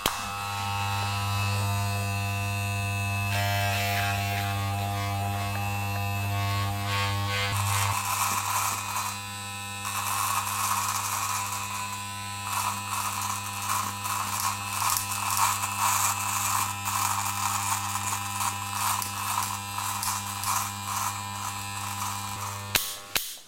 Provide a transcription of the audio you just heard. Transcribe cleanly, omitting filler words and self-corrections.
(no speech)